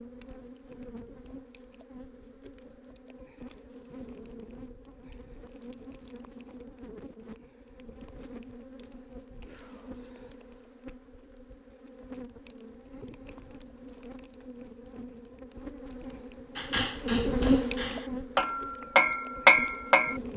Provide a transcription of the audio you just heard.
(no speech)